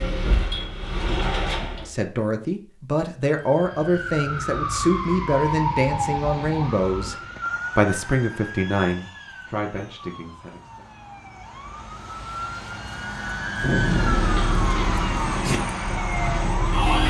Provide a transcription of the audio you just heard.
said Dorothy, "but there are other things that would suit me better than dancing on rainbows." By the spring of '59, dry bench diggings had extended.